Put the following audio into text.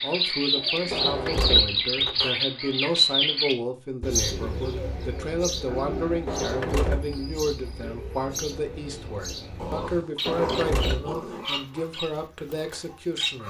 All through the first half of the winter, there had been no sign of a wolf in the neighborhood, the trail of the wandering caribou having lured them far to the eastward. Tuck her before a tribunal and give her up to the executioner.